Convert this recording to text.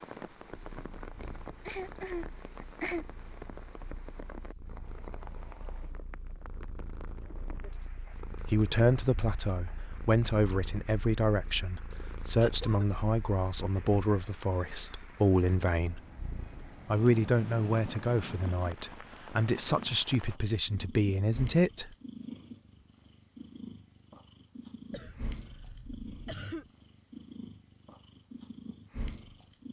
He returned to the plateau, went over it in every direction, searched among the high grass on the border of the forest, all in vain. "I really don't know where to go for the night, and it's such a stupid position to be in, isn't it?"